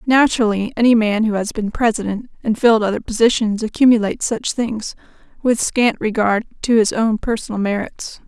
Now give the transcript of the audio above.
Naturally, any man who has been president and filled other positions accumulates such things, with scant regard to his own personal merits.